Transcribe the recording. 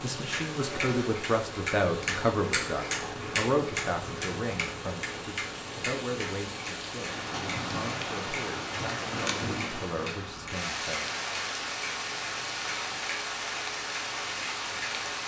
This machine was coated with rust without and covered with dust. A rope was fastened to a ring in front of the seat. About where the waist should sit was a tongue or a hood fastened on the wooden pillar which sustained the frame.